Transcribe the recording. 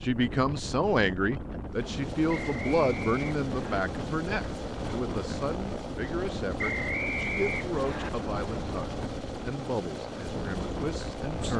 She becomes so angry that she feels the blood burning in the back of her neck. And with a sudden, vigorous effort, she gives the roach a violent tug, and bubbles as Grandma twists and turns.